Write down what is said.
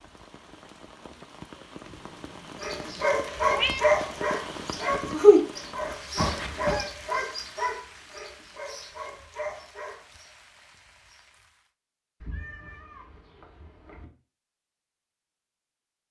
(no speech)